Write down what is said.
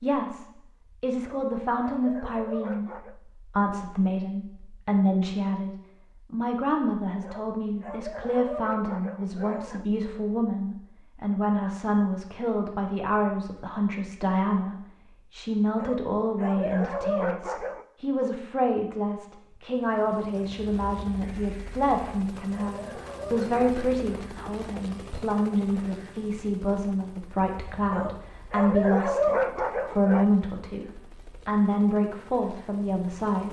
Yes, it is called the Fountain of Pirene, answered the maiden, and then she added, My grandmother has told me this clear fountain was once a beautiful woman, and when her son was killed by the arrows of the huntress Diana, she melted all away into tears. He was afraid lest King Iobates should imagine that he had fled from the canal. It was very pretty to hold him plunge into the fleecy bosom of the bright cloud and be lost in it for a moment or two, and then break forth from the other side.